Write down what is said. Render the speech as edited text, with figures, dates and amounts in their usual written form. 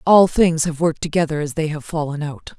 All things have worked together as they have fallen out.